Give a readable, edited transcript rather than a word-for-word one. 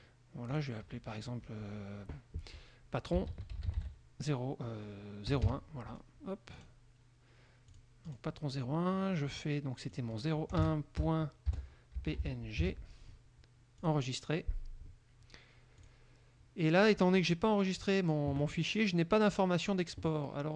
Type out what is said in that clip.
Voilà, je vais appeler par exemple patron 01, voilà, hop. Donc patron 01, je fais, donc c'était mon 01.png, enregistré. Et là, étant donné que j'ai pas enregistré mon fichier, je n'ai pas d'information d'export. Alors